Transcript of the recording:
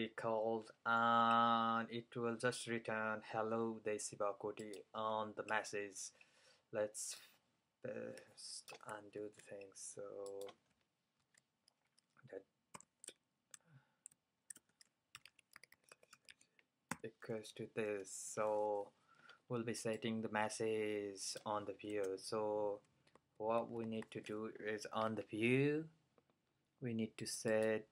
called, and it will just return hello Desibakoti on the message. Let's paste and do the thing so that equals to this. So we'll be setting the message on the view. So what we need to do is on the view we need to set